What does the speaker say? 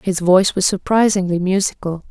His voice was surprisingly musical,